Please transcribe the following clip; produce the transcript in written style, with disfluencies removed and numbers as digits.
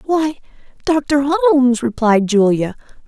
"Why, Dr. Holmes," replied Julia,